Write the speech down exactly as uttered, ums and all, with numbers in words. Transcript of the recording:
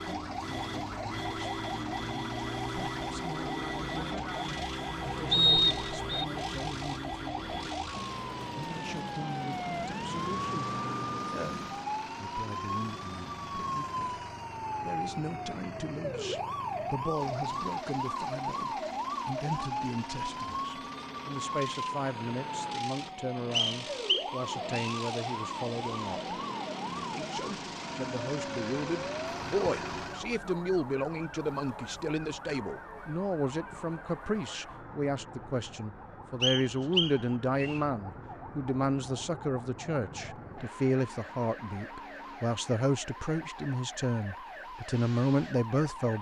There is no time to lose. The ball has broken the thigh and entered the intestines. In the space of five minutes, the monk turned around to ascertain whether he was followed or not. "So," said the host, bewildered. "Boy, see if the mule belonging to the monk is still in the stable." Nor was it from caprice we asked the question, for there is a wounded and dying man who demands the succour of the church to feel if the heart beat, whilst the host approached in his turn. But in a moment they both fell